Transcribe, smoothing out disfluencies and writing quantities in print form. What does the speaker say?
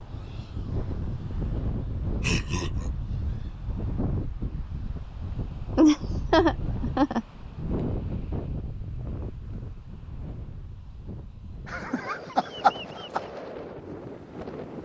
(no speech)